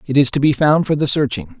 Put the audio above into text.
It is to be found for the searching.